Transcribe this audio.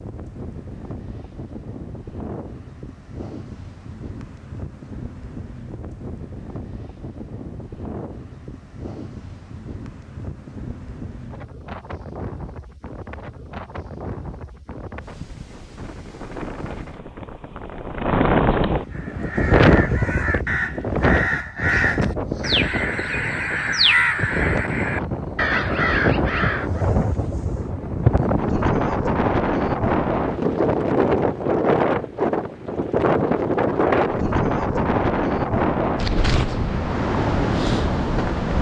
(no speech)